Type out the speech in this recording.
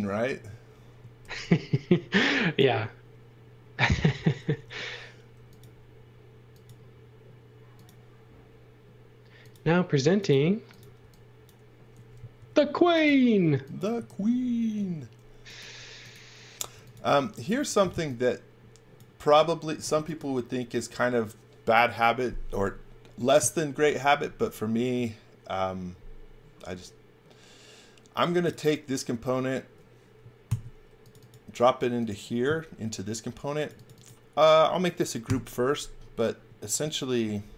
Right? Yeah. Now presenting the Queen. The Queen. Here's something that probably some people would think is kind of bad habit or less than great habit, but for me, I'm going to take this component, drop it into here, into this component. I'll make this a group first, but essentially